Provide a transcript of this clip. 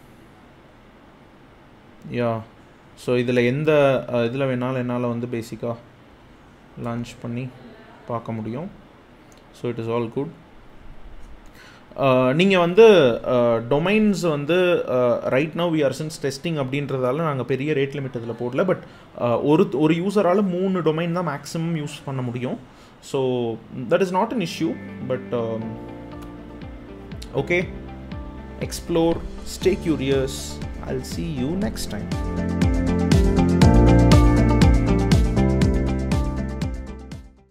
Yeah so இதில் எந்த இதில் வேணாலும் என்னால் வந்து பேசிக்காக லான்ச் பண்ணி பார்க்க முடியும். So it is all good. நீங்கள் வந்து டொமைன்ஸ் வந்து right now we are since testing அப்படின்றதால நாங்கள் பெரிய ரேட் லிமிட் இதில் போடல. பட் ஒரு யூஸரால் 3 டொமைன் தான் மேக்ஸிமம் யூஸ் பண்ண முடியும். So that is not an issue. But okay, explore, stay curious. I'll see you next time.